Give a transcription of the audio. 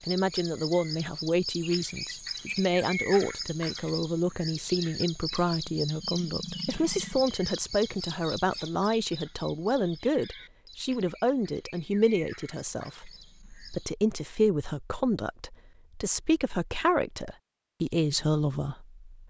and imagine that the one may have weighty reasons, which may and ought to make her overlook any seeming impropriety in her conduct. If Mrs. Thornton had spoken to her about the lie she had told, well and good, she would have owned it and humiliated herself. But to interfere with her conduct, to speak of her character, he is her lover.